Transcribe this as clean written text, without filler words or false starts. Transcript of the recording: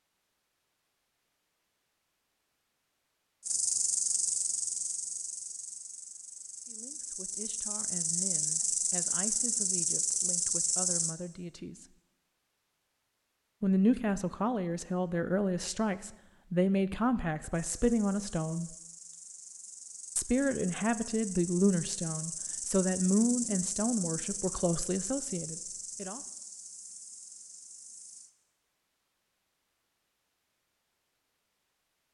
He links with Ishtar as Nin, as Isis of Egypt linked with other mother deities. When the Newcastle colliers held their earliest strikes, they made compacts by spitting on a stone. Spirit inhabited the lunar stone, so that moon and stone worship were closely associated.